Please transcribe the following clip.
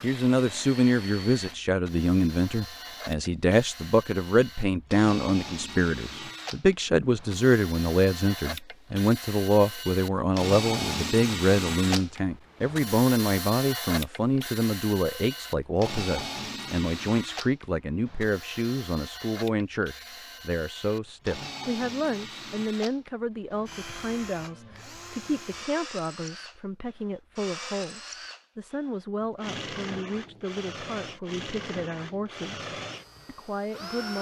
"Here's another souvenir of your visit," shouted the young inventor, as he dashed the bucket of red paint down on the conspirators. The big shed was deserted when the lads entered, and went to the loft where they were on a level with the big red aluminum tank. "Every bone in my body, from the funny to the medulla, aches like all possessed, and my joints creak like a new pair of shoes on a schoolboy in church. They are so stiff." We had lunch, and the men covered the elk with pine boughs to keep the camp robbers from pecking it full of holes. The sun was well up when we reached the little park where we picketed our horses. A quiet, good